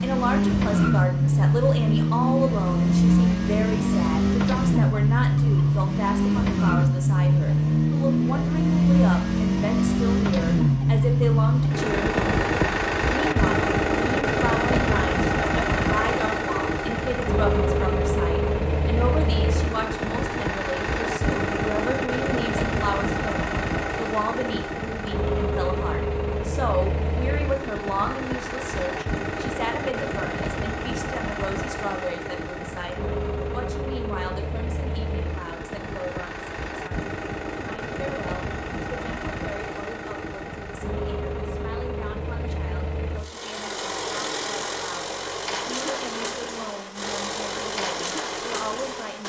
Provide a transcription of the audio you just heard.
In a large and pleasant garden sat little Annie all alone, and she seemed very sad, for drops that were not dew fell fast upon the flowers beside her, who looked wonderingly up and bent still nearer, as if they longed to cheer her tears. Meanwhile, the green flowering vines stretched up a high dark wall, and hid its brokenness from her sight, and over these she watched most tenderly, for soon, wherever green leaves and flowers bloomed, the wall beneath grew weak and fell apart. So, weary with her long and useless search, she sat amid the ferns, and feasted on the rosy strawberries that grew beside her, watching meanwhile the crimson evening clouds that glowed around the setting sun. Crying farewell, the gentle fairy floated upward through the sunny air, smiling down upon the child until she gave him some soft white flowers, and little Annie stood alone in her enchanted garden, where all was bright and